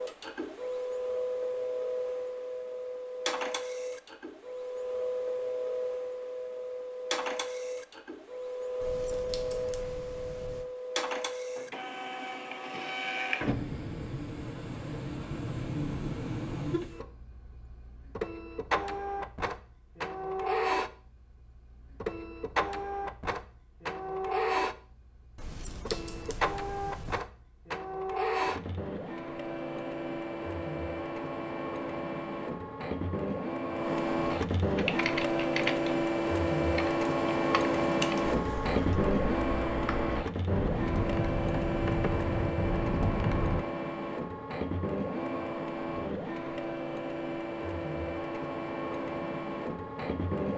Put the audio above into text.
(no speech)